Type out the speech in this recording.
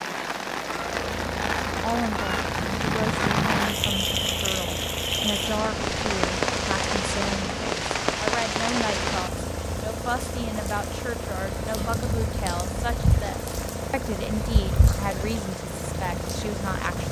All in black, he was behind some turtle, in a dark pool, packed in sailing face. I read no night talks, no fustian about churchyards, no bugaboo tales such as this. I suspected, indeed, I had reason to suspect she was not actually